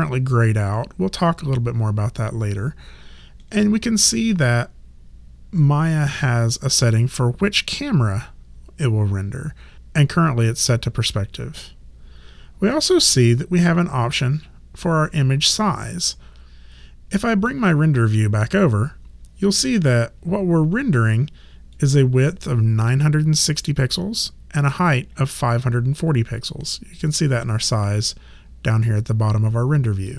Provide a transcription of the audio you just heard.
currently grayed out. We'll talk a little bit more about that later. And we can see that Maya has a setting for which camera it will render, and currently it's set to perspective. We also see that we have an option for our image size. If I bring my render view back over, you'll see that what we're rendering is a width of 960 pixels and a height of 540 pixels. You can see that in our size down here at the bottom of our render view.